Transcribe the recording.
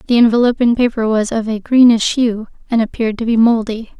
The enveloping paper was of a greenish hue and appeared to be moldy.